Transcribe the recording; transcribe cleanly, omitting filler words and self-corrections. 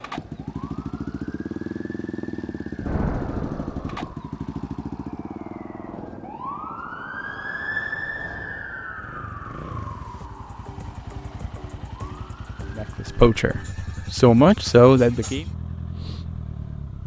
Met this poacher. So much so that became